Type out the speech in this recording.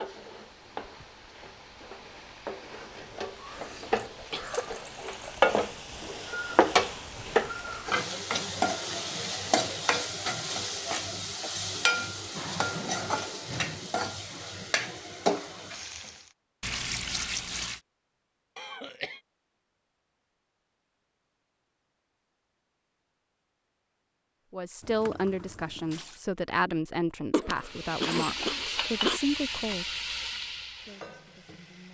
Was still under discussion, so that Adam's entrance passed without remark. It was simply cold.